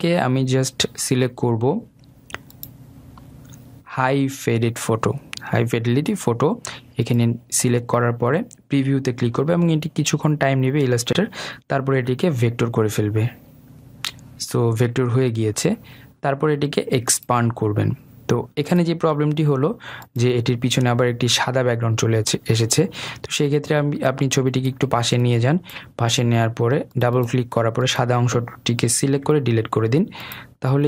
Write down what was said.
এটাকে আমি just select করব high faded photo, high fidelity photo. এখানে সিলেক্ট করার পরে প্রিভিউতে ক্লিক করবে এবং এটি কিছুক্ষণ টাইম নেবে ইলাস্ট্রেটর, তারপরে এটিকে ভেক্টর করে ফেলবে। সো ভেক্টর হয়ে গিয়েছে, তারপর এটিকে এক্সপান্ড করবেন। তো এখানে যে প্রবলেমটি হলো যে এটির পিছনে আবার একটি সাদা ব্যাকগ্রাউন্ড চলে এসেছে। তো সেই ক্ষেত্রে আপনি ছবিটিকে একটু পাশে নিয়ে যান, পাশে নেওয়ার পরে ডাবল ক্লিক করার পরে সাদা অংশটিকে সিলেক্ট করে ডিলিট করে দিন, তাহলে